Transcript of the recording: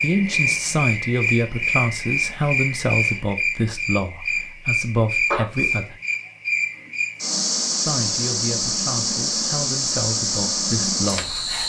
The ancient society of the upper classes held themselves above this law, as above every other. Society of the upper classes held themselves above this law,